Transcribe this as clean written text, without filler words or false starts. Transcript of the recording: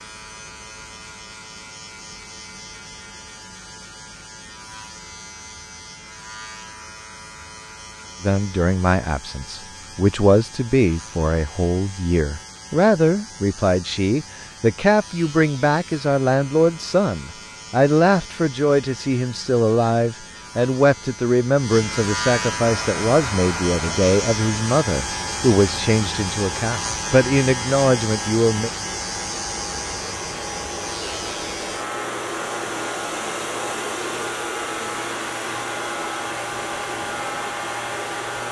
them during my absence, which was to be for a whole year. Rather, replied she, the calf you bring back is our landlord's son. I laughed for joy to see him still alive, and wept at the remembrance of the sacrifice that was made the other day of his mother, who was changed into a calf. But in acknowledgment you omit.